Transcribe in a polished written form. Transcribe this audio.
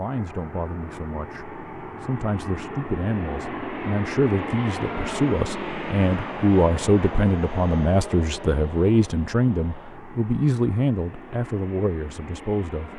Lions don't bother me so much. Sometimes they're stupid animals, and I'm sure that these that pursue us, and who are so dependent upon the masters that have raised and trained them, will be easily handled after the warriors are disposed of.